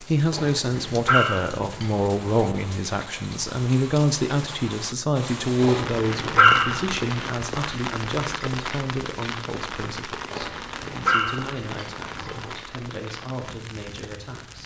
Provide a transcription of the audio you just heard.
He has no sense whatever of moral wrong in his actions, and he regards the attitude of society toward those within his position as utterly unjust and founded on false principles. He ensued to Manila attacks almost 10 days after the major attacks.